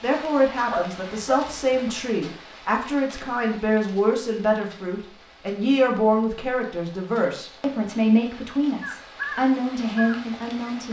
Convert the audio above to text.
Therefore it happens that the selfsame tree after its kind bears worse and better fruit, and ye are born with characters diverse. Difference may make between us, unknown to him and unknown to